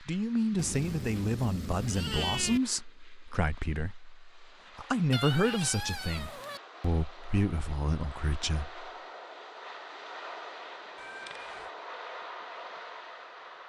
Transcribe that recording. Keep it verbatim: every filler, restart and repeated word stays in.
Do you mean to say that they live on buds and blossoms? Cried Peter. I never heard of such a thing. Oh, beautiful little creature.